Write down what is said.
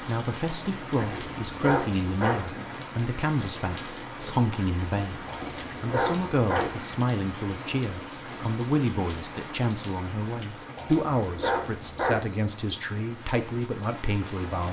Now the festive frog is croaking in the mill, and the canvasback is honking in the bay, and the summer girl is smiling full of cheer on the Willy boys that chance along her way. 2 hours Fritz sat against his tree, tightly but not painfully bound.